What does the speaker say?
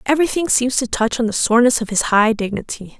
Everything seems to touch on the soreness of his high dignity.